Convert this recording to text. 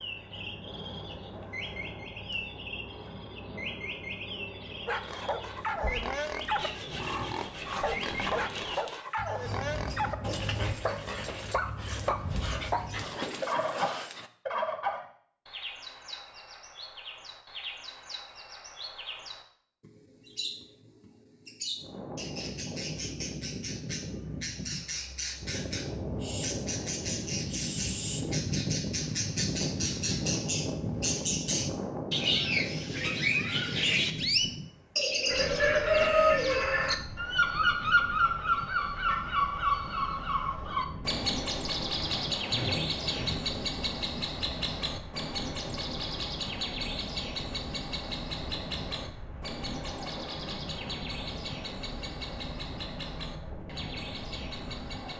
(no speech)